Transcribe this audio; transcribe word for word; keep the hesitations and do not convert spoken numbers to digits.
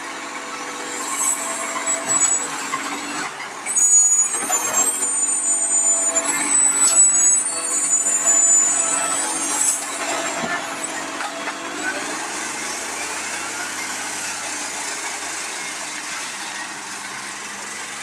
(no speech)